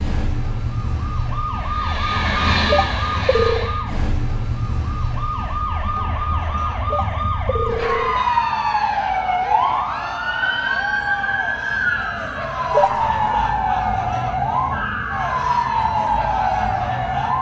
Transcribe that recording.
(no speech)